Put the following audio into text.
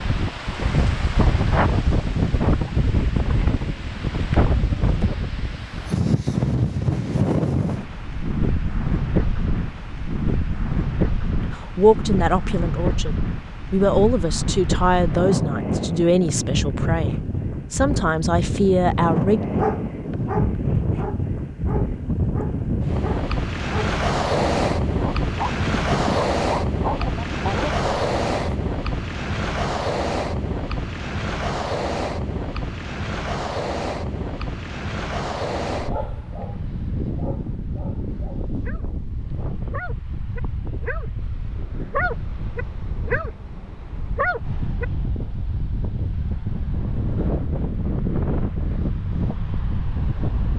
Walked in that opulent orchard. We were all of us too tired those nights to do any special praying. Sometimes I fear our